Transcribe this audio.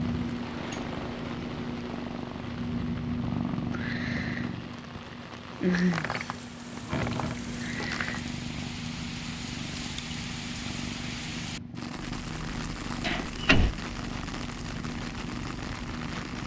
(no speech)